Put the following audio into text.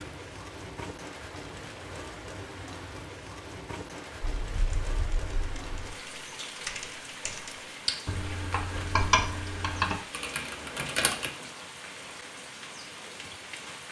(no speech)